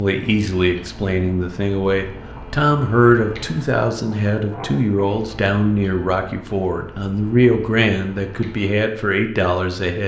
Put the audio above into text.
Easily explaining the thing away. Tom heard of 2,000 head of 2-year-olds down near Rocky Ford on the Rio Grande that could be had for $8 a head.